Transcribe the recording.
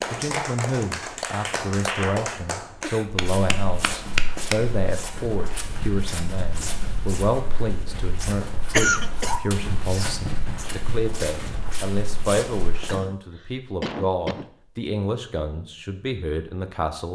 The gentleman who, after the Restoration, filled the lower house, though they abhorred the Puritan name, were well pleased to inherit the fruit of Puritan policy, declared that, unless favour was shown to the people of God, the English guns should be heard in the castle